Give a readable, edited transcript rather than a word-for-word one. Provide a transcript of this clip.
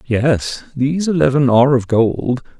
Yes, these 11 are of gold,